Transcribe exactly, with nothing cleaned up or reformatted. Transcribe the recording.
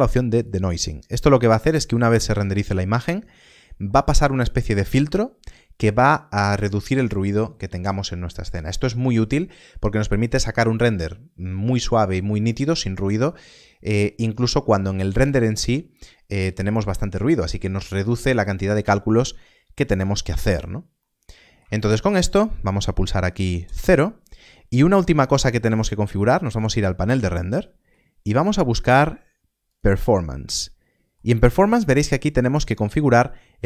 la opción de denoising. Esto lo que va a hacer es que una vez se renderice la imagen, va a pasar una especie de filtro que va a reducir el ruido que tengamos en nuestra escena. Esto es muy útil porque nos permite sacar un render muy suave y muy nítido, sin ruido, eh, incluso cuando en el render en sí eh, tenemos bastante ruido, así que nos reduce la cantidad de cálculos que tenemos que hacer, ¿no? Entonces con esto vamos a pulsar aquí cero y una última cosa que tenemos que configurar, nos vamos a ir al panel de render y vamos a buscar Performance. Y en Performance veréis que aquí tenemos que configurar